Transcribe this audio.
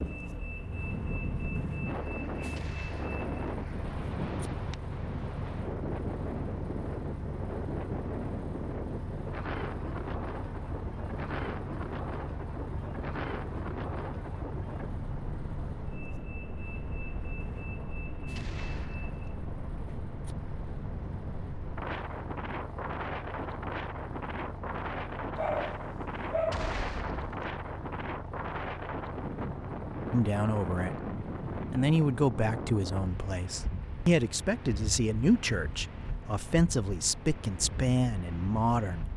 Down over it, and then he would go back to his own place. He had expected to see a new church, offensively spick and span and modern,